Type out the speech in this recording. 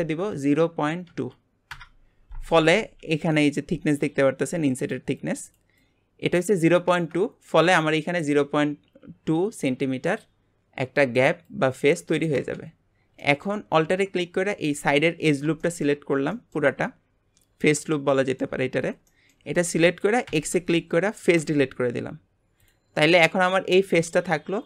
দিব 0.2 ফলে এখানে এই যে থিকনেস দেখতে পারতেছেন ইনসাইডের থিকনেস এটা হচ্ছে 0.2 ফলে আমার এখানে 0.2 সেন্টিমিটার একটা গ্যাপ বা ফেস তৈরি হয়ে যাবে এখন অল্টারে ক্লিক করে এই সাইডের এজ লুপটা সিলেক্ট করলাম পুরাটা ফেস লুপ বলা যেতে পারে এটা সিলেক্ট করে এক্সে ক্লিক করে ফেস ডিলিট করে দিলাম তাইলে এখন আমার এই ফেসটা থাকলো